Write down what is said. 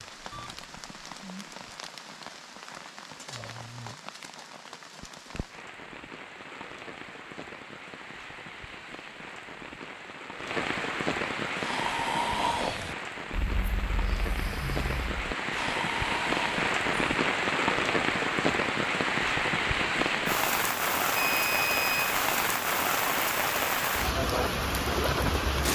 (no speech)